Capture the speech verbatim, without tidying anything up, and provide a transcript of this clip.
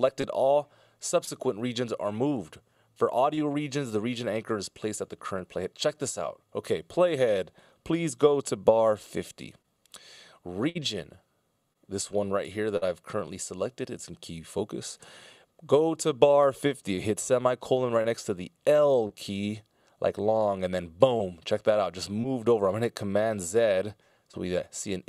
Selected, all subsequent regions are moved. For audio regions, the region anchor is placed at the current playhead. Check this out. Okay, playhead, please go to bar fifty. Region, this one right here that I've currently selected, it's in key focus. Go to bar fifty, hit semicolon right next to the L key, like long, and then boom, check that out, just moved over. I'm gonna hit Command Z, so we see an